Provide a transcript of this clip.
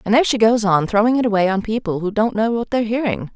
And there she goes on, throwing it away on people who don't know what they're hearing.